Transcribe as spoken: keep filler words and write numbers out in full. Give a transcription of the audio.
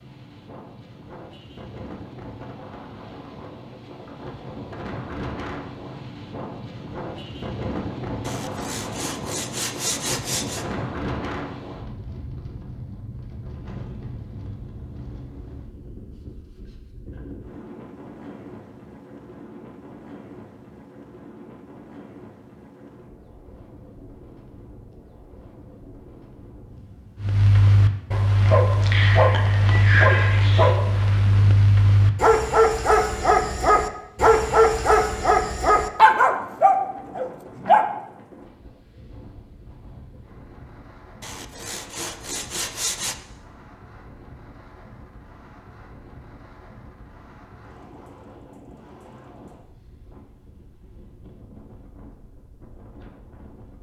(no speech)